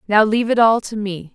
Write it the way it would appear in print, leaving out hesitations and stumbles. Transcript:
Now leave it all to me.